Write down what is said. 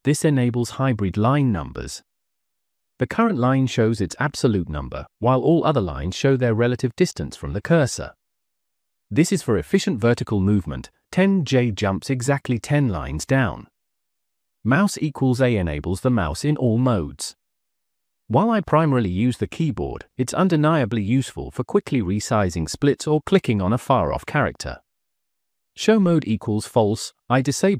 This enables hybrid line numbers. The current line shows its absolute number, while all other lines show their relative distance from the cursor. This is for efficient vertical movement. 10J jumps exactly 10 lines down. Mouse equals A enables the mouse in all modes. While I primarily use the keyboard, it's undeniably useful for quickly resizing splits or clicking on a far-off character. Show mode equals false. I disable